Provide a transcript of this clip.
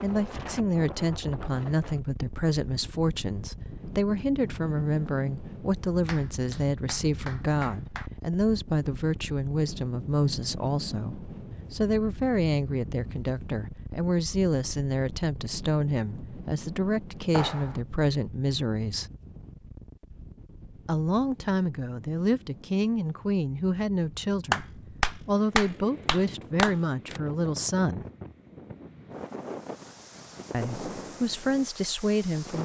and by fixing their attention upon nothing but their present misfortunes, they were hindered from remembering what deliverances they had received from God, and those by the virtue and wisdom of Moses also. So they were very angry at their conductor, and were zealous in their attempt to stone him, as the direct occasion of their present miseries. A long time ago there lived a king and queen who had no children, although they both wished very much for a little son, whose friends dissuaded him from